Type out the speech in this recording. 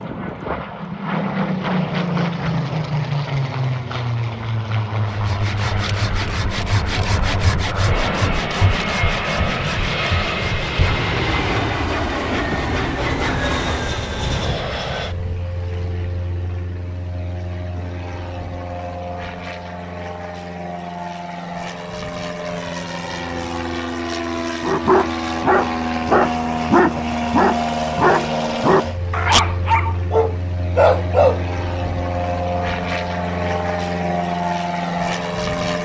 (no speech)